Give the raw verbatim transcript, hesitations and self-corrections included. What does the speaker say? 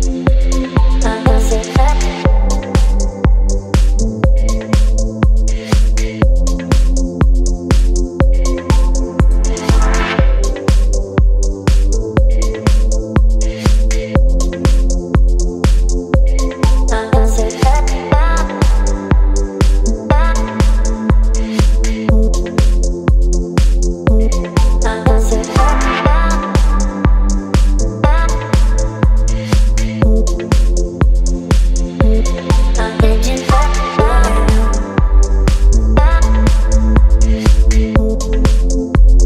(no speech)